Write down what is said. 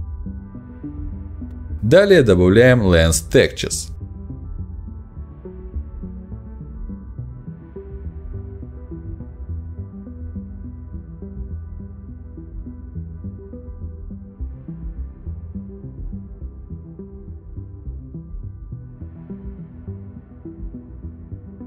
Далее добавляем Lens Textures.